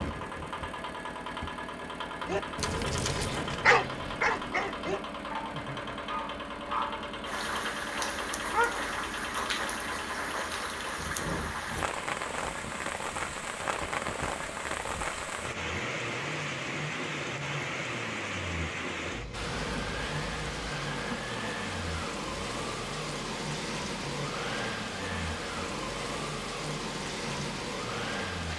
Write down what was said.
(no speech)